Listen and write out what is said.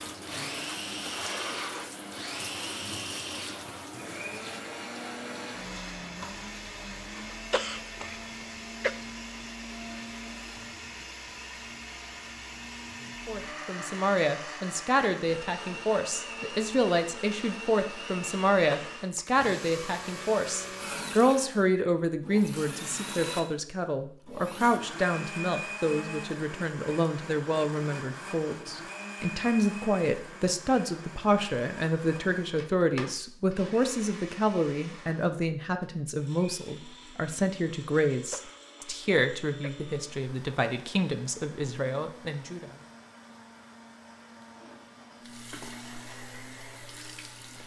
From Samaria and scattered the attacking force. The Israelites issued forth from Samaria and scattered the attacking force. Girls hurried over the greensward to seek their father's cattle, or crouched down to milk those which had returned alone to their well-remembered folds. In times of quiet, the studs of the Pasha and of the Turkish authorities, with the horses of the cavalry and of the inhabitants of Mosul, are sent here to graze. Here to review the history of the divided kingdoms of Israel and Judah.